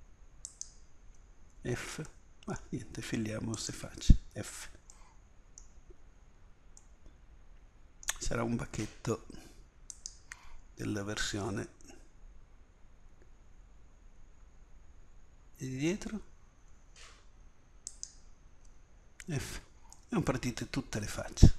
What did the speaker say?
F, ma niente, filiamo se faccia, F. Sarà un pacchetto della versione di dietro, F, e non partite tutte le facce.